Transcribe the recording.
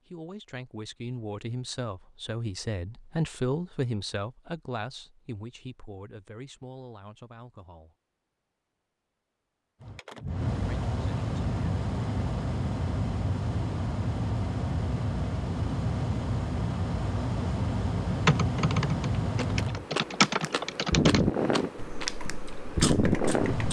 He always drank whiskey and water himself, so he said, and filled for himself a glass in which he poured a very small allowance of alcohol.